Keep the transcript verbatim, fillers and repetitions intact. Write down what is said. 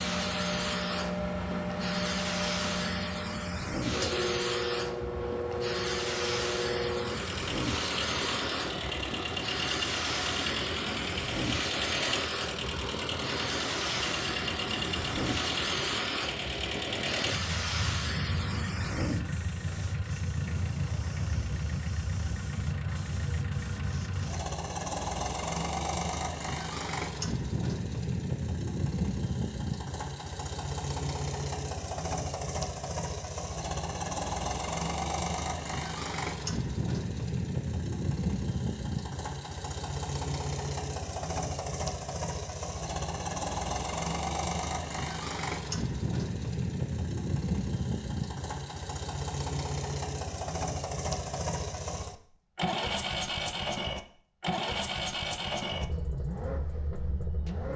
(no speech)